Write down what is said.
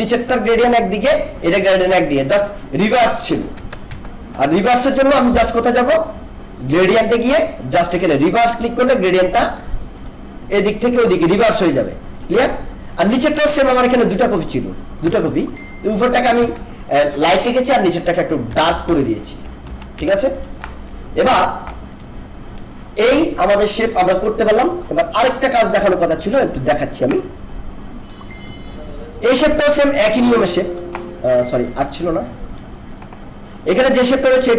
নিচেরটার gradient একদিকে, এটা gradient একদিকে, জাস্ট রিভার্স ছিল। আর রিভার্সের জন্য আমি জাস্ট কোথায় যাব, গ্রেডিয়েন্টে গিয়ে জাস্ট এখানে রিভার্স ক্লিক করলে গ্রেডিয়েন্টটা এদিক থেকে ওদিকে রিভার্স হয়ে যাবে। ক্লিয়ার? আর নিচেরটাও সেম, আমার এখানে দুটা কপি ছিল, দুটা কপি। উপরটাকে আমি লাইট রেখেছি আর নিচেরটাকে একটু ডার্ক করে দিয়েছি। ঠিক আছে? এবার এই আমাদের শেপ আমরা করতে পারলাম। এবার আরেকটা কাজ দেখানোর কথা ছিল, একটু দেখাচ্ছি আমি। এই শেপটাও সেম একই নিয়মের শেপ, সরি আর ছিল না, এখানে যে শেপটা রয়েছে